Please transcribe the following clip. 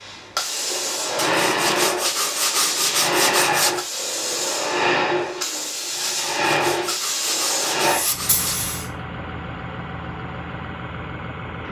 (no speech)